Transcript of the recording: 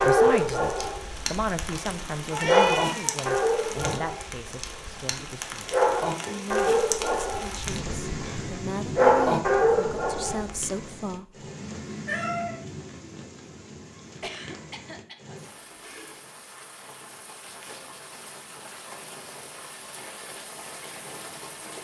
Besides, come on, if you sometimes with an individual, in that case, it's going to be no matter how you got yourself so far.